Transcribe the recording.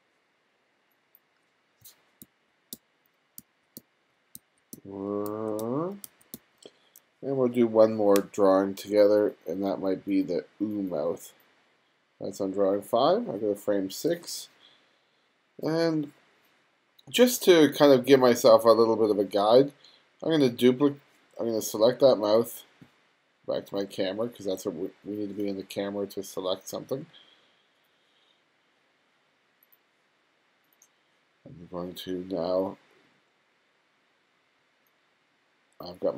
And we'll do one more drawing together, and that might be the ooh mouth. That's on drawing 5. I go to frame 6. And just to kind of give myself a little bit of a guide, I'm going to select that mouth back to my camera, because that's what we need to be in the camera to select something. I'm going to now, I've got